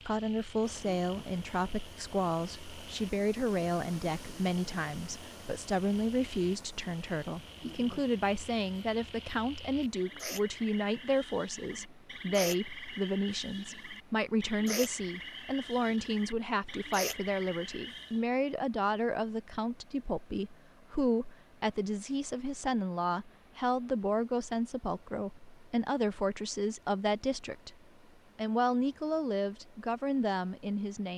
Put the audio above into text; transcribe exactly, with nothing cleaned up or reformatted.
Caught under full sail in tropic squalls, she buried her rail and deck many times, but stubbornly refused to turn turtle. He concluded by saying that if the Count and the Duke were to unite their forces, they, the Venetians, might return to the sea, and the Florentines would have to fight for their liberty. He married a daughter of the Count di Poppi, who, at the decease of his son-in-law, held the Borgo San Sepolcro and other fortresses of that district, and while Niccolo lived, governed them in his name.